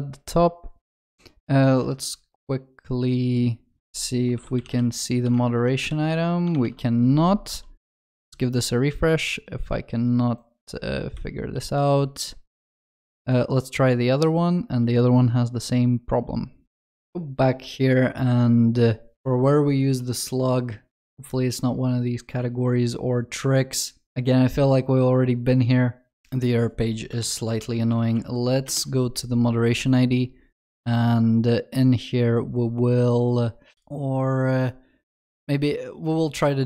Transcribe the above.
the top. Let's quickly see if we can see the moderation item. We cannot. Let's give this a refresh. If I cannot figure this out, let's try the other one, and the other one has the same problem. Go back here, and for where we use the slug, hopefully it's not one of these categories or tricks. Again, I feel like we've already been here. The error page is slightly annoying. Let's go to the moderation ID, and in here we will, or maybe we will try to